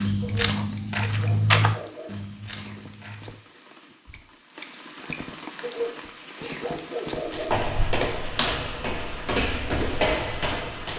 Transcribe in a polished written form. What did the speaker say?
(no speech)